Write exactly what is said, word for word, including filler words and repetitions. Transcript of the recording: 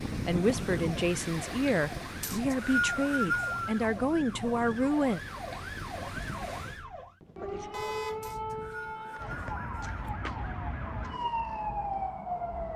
and whispered in Jason's ear, "We are betrayed and are going to our ruin."